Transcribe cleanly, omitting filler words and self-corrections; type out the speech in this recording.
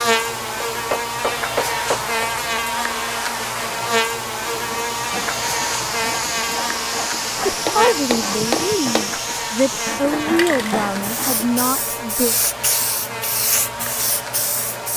hardly believe that a real brownie had not been